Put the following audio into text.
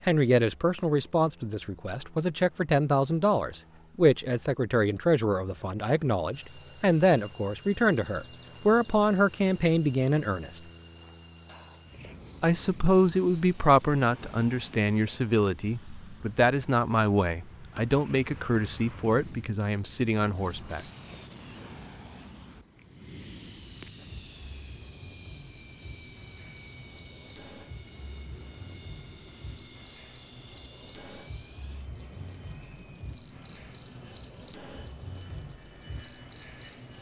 Henrietta's personal response to this request was a check for $10,000, which, as Secretary and Treasurer of the fund, I acknowledged, and then, of course, returned to her, whereupon her campaign began in earnest. I suppose it would be proper not to understand your civility, but that is not my way. I don't make a courtesy for it because I am sitting on horseback.